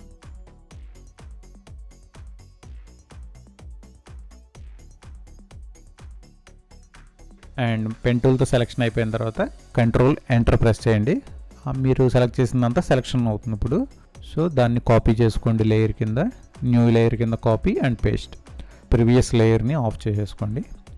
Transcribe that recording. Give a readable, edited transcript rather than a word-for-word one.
And pen టూల్తో selection అయిపోయిన తర్వాత control enter press చేయండి. మీరు సెలెక్ట్ చేసిందంతా సెలెక్షన్ అవుతుంది ఇప్పుడు. సో దాన్ని కాపీ చేసుకోండి లేయర్ కింద, న్యూ లేయర్ కింద కాపీ అండ్ పేస్ట్. ప్రీవియస్ లేయర్ని ఆఫ్ చేసేసుకోండి.